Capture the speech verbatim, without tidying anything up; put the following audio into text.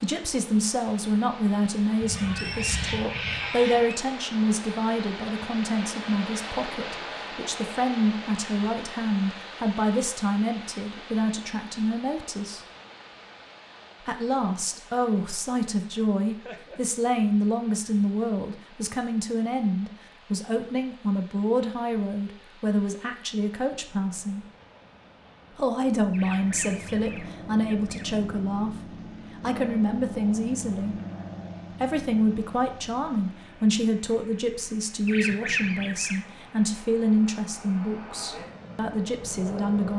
The gypsies themselves were not without amazement at this talk, though their attention was divided by the contents of Maggie's pocket, which the friend at her right hand had by this time emptied without attracting her notice. At last, oh, sight of joy, this lane, the longest in the world, was coming to an end, was opening on a broad high road where there was actually a coach passing. "Oh, I don't mind," said Philip, unable to choke a laugh. "I can remember things easily." Everything would be quite charming when she had taught the gypsies to use a washing basin and to feel an interest in books. About the gypsies had undergone